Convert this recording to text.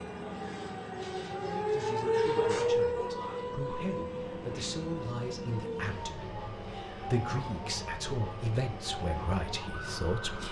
Who held that the soul lies in the abdomen. The Greeks at all events were right, he thought.